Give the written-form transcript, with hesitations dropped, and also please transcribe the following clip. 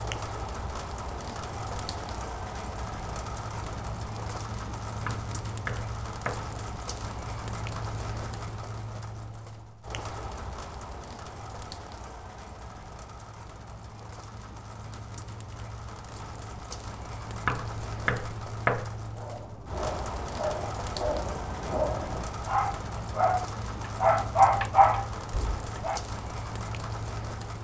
(no speech)